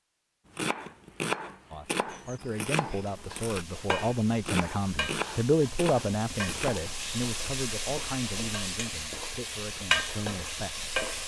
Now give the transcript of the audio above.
Arthur again pulled out the sword before all the knights in the combat. So Billy pulled out the napkin and spread it, and it was covered with all kinds of eating and drinking, fit for a king, showing respect.